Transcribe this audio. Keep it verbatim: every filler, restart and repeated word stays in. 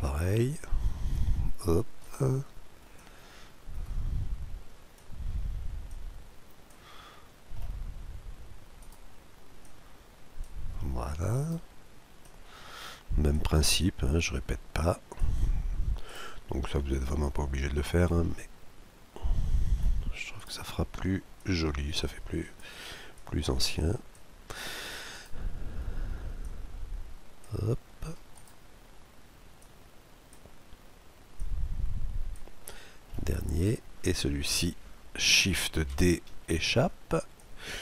pareil. Hop. Voilà. Même principe, hein, je répète pas. Donc ça, vous n'êtes vraiment pas obligé de le faire, hein, mais je trouve que ça fera plus joli, ça fait plus, plus ancien. Hop. Dernier, et celui-ci, Shift D échappe.